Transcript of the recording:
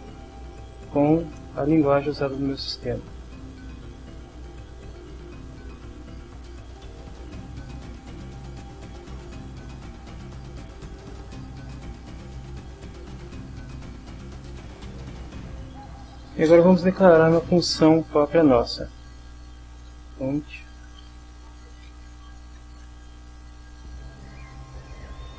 com a linguagem usada no meu sistema. E agora vamos declarar uma função própria nossa. Fonte